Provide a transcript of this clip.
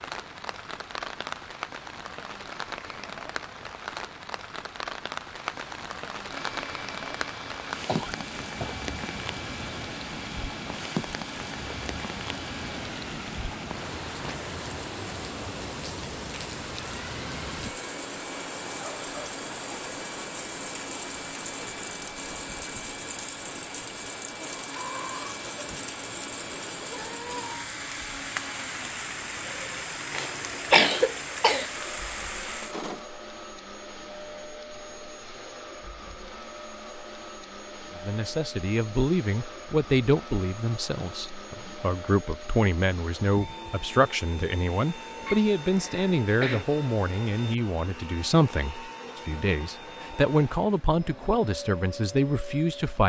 The necessity of believing what they don't believe themselves. A group of 20 men was no obstruction to anyone, but he had been standing there the whole morning and he wanted to do something, a few days, that when called upon to quell disturbances they refused to fight